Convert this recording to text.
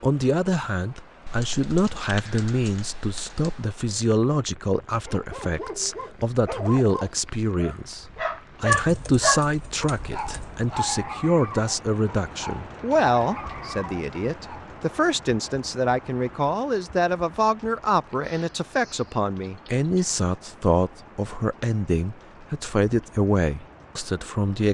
On the other hand, I should not have the means to stop the physiological after effects of that real experience. I had to sidetrack it and to secure thus a reduction. Well, said the idiot, the first instance that I can recall is that of a Wagner opera and its effects upon me. Any such thought of her ending had faded away, from the